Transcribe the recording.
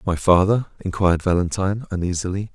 "My father?" inquired Valentine uneasily.